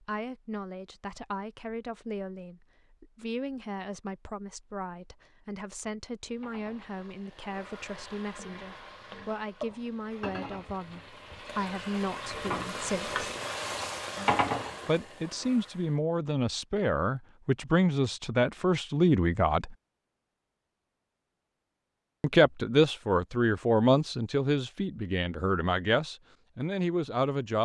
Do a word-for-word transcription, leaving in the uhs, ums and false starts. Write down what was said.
I acknowledge that I carried off Leoline, viewing her as my promised bride, and have sent her to my own home in the care of a trusty messenger, where I give you my word of honour. I have not been since. But it seems to be more than a spare, which brings us to that first lead we got. He kept at this for three or four months until his feet began to hurt him, I guess, and then he was out of a job